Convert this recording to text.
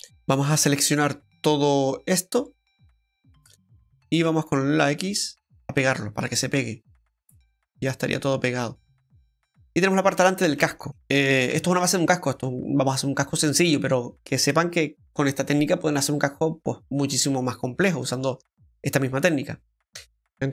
Vamos a seleccionar todo esto y vamos con la X a pegarlo para que se pegue. Ya estaría todo pegado. Y tenemos la parte delante del casco. Esto es una base de un casco. Vamos a hacer un casco sencillo, pero que sepan que con esta técnica pueden hacer un casco pues, muchísimo más complejo usando esta misma técnica.